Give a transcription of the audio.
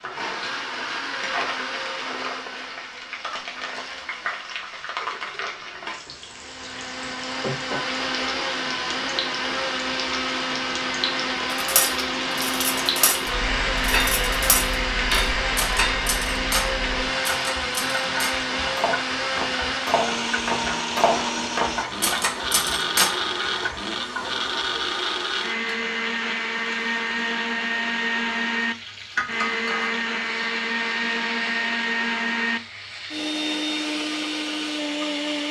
(no speech)